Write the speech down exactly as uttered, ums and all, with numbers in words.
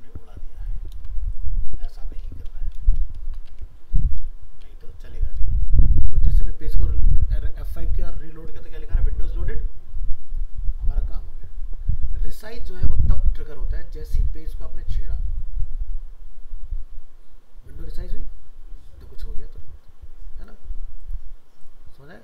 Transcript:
हमने उड़ा दिया है, ऐसा नहीं करना है, नहीं तो चलेगा नहीं। तो जैसे मैं पेज को एफ फाइव किया रीलोड किया तो क्या लिखा है, विंडोज लोडेड, हमारा काम हो गया। रिसाइज जो है वो तब ट्रिगर होता है जैसे ही पेज को आपने छेड़ा, विंडो रिसाइज हुई तो कुछ हो गया तो, है ना, समझ आया।